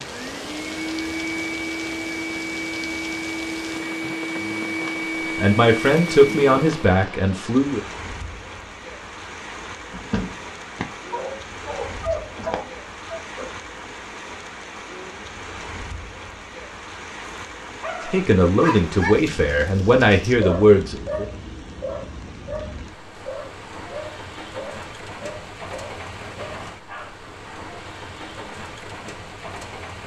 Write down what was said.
And my friend took me on his back and flew with me. Taken a loading to Wayfair, and when I hear the words